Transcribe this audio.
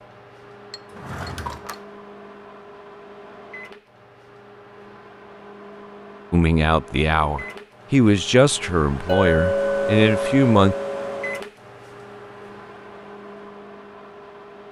Zooming out the hour. He was just her employer, and in a few months